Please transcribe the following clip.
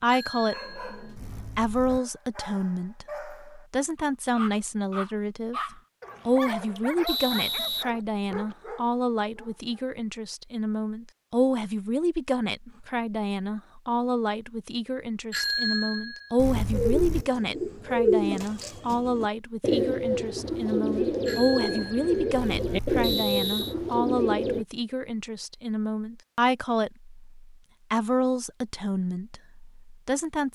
I call it Averil's Atonement. Doesn't that sound nice and alliterative? Oh, have you really begun it? Cried Diana, all alight with eager interest in a moment. Oh, have you really begun it? Cried Diana, all alight with eager interest in a moment. Oh, have you really begun it? Cried Diana, all alight with eager interest in a moment. Oh, have you really begun it? Cried Diana, all alight with eager interest in a moment. I call it Averil's Atonement. Doesn't that